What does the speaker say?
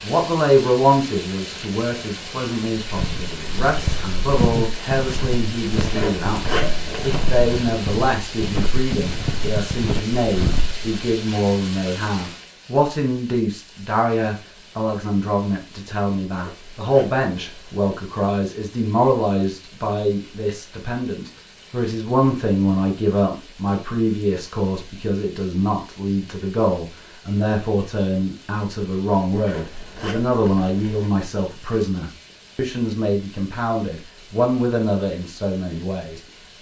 What the labourer wanted was to work as pleasantly as possible, with rest and above all, carelessly and heedlessly without care. If they nevertheless give you freedom, they are simply made to give more than they have. What induced Darya Alexandrovna to tell me that? The whole bench, Welka cries, is demoralized by this dependence. For it is one thing when I give up my previous course because it does not lead to the goal, and therefore turn out of a wrong road. It is another when I yield myself a prisoner. Emotions may be compounded, one with another in so many ways.